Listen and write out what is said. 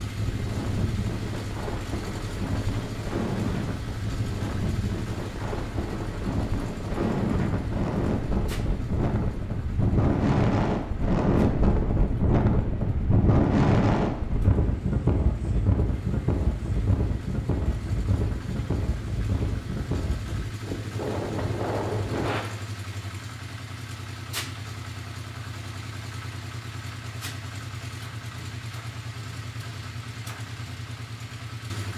(no speech)